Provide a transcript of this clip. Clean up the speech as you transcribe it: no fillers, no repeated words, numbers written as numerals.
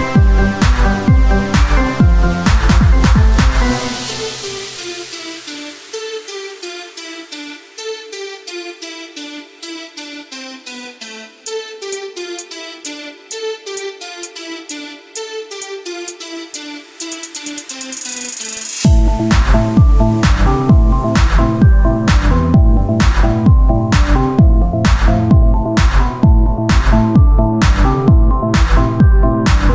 (no speech)